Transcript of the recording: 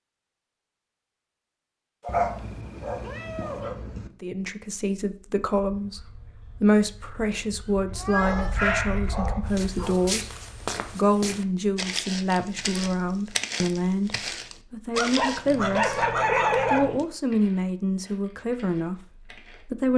The intricacies of the columns, the most precious woods line the thresholds and compose the doors, gold and jewels and lavished all around the land. But they were not the cleverest. There were also many maidens who were clever enough, but they were